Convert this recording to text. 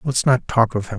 Let's not talk of him.